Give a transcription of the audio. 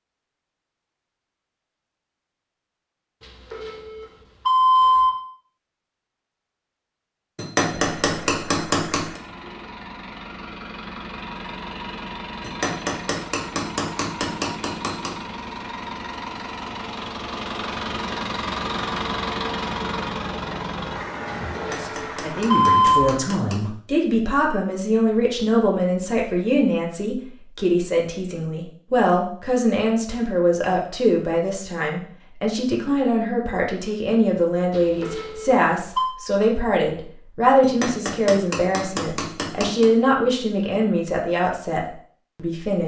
For a time. Digby Popham is the only rich nobleman in sight for you, Nancy, Kitty said teasingly. Well, Cousin Anne's temper was up, too, by this time, and she declined on her part to take any of the landlady's sass, so they parted, rather to Mrs. Carey's embarrassment, as she did not wish to make enemies at the outset. Be finished.